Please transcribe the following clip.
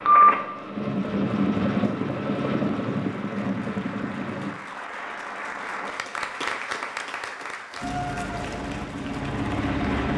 (no speech)